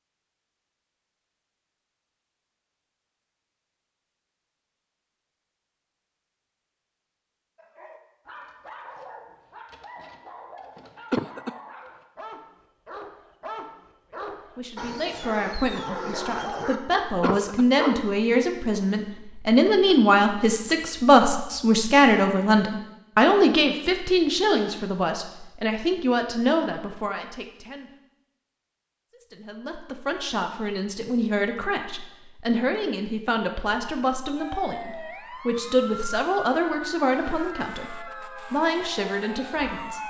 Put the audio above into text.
We should be late for our appointment with Lestrade. But Beppo was condemned to a year's imprisonment, and in the meanwhile his 6 busts were scattered over London. I only gave 15 shillings for the bust, and I think you ought to know that before I take 10 pounds. The assistant had left the front shop for an instant when he heard a crash, and hurrying in he found a plaster bust of Napoleon, which stood with several other works of art upon the counter, lying shivered into fragments.